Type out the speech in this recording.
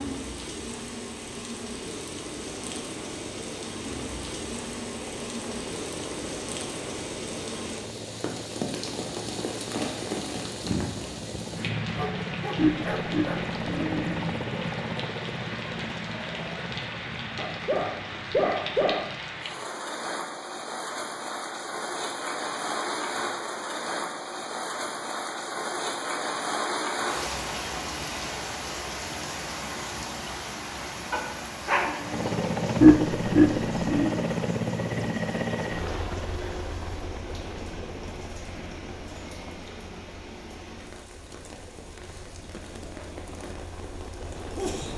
(no speech)